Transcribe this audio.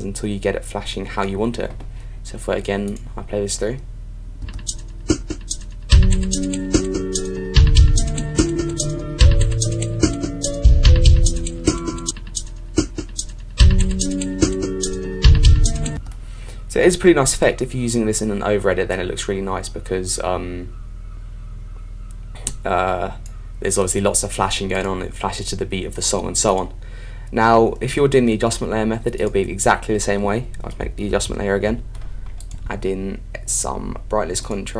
until you get it flashing how you want it. So if I play this through. So it is a pretty nice effect. If you're using this in an over edit, then it looks really nice because there's obviously lots of flashing going on. It flashes to the beat of the song and so on. Now, if you're doing the adjustment layer method, it'll be exactly the same way. I'll make the adjustment layer again, add in some brightness contrast.